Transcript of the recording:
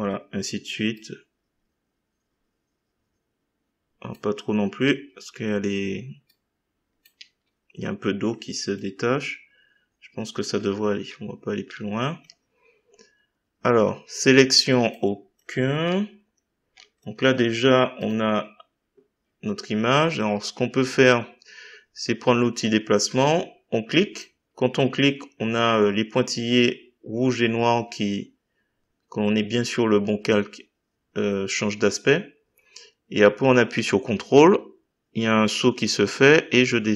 Voilà, ainsi de suite. Alors, pas trop non plus, parce qu'il y a un peu d'eau qui se détache. Je pense que ça devrait aller, on va pas aller plus loin. Alors, sélection aucun. Donc là déjà, on a notre image. Alors ce qu'on peut faire, c'est prendre l'outil déplacement. On clique. Quand on clique, on a les pointillés rouges et noirs qui, quand on est bien sur le bon calque, changent d'aspect. Et après, on appuie sur CTRL. Il y a un saut qui se fait et je descends.